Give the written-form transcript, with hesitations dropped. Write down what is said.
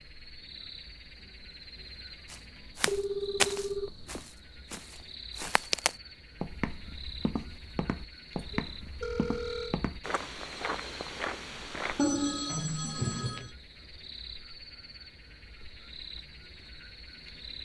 (no speech)